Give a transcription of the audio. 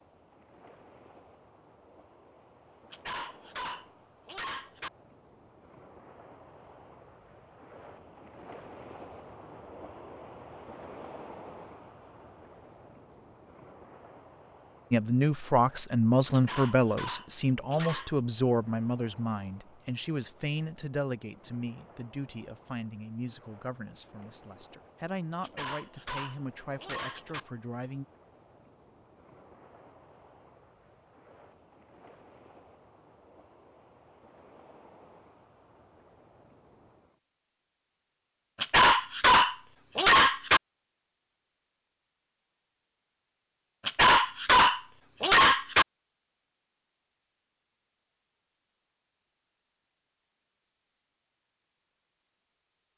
Of the new frocks and muslin furbelows seemed almost to absorb my mother's mind, and she was fain to delegate to me the duty of finding a musical governess for Miss Lester. Had I not a right to pay him a trifle extra for driving?